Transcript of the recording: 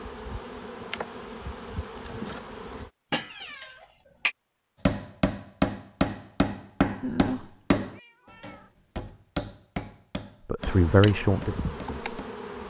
But through very short distance.